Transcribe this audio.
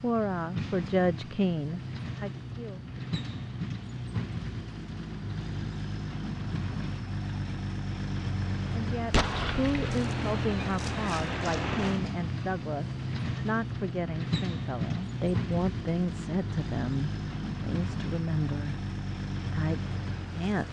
Hurrah for Judge Kane. Haikyuu. And yet, who is helping our cause like Kane and Douglas, not forgetting Stringfellow? They'd want things said to them, things to remember. I can't.